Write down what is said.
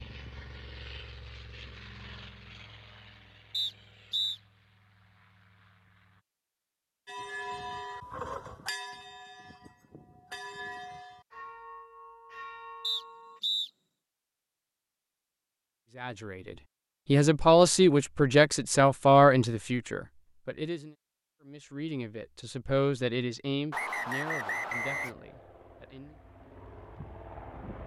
Exaggerated. He has a policy which projects itself far into the future, but it is an misreading of it to suppose that it is aimed narrowly, indefinitely,